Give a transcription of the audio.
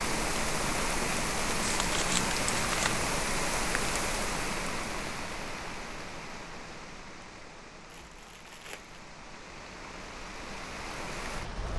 (no speech)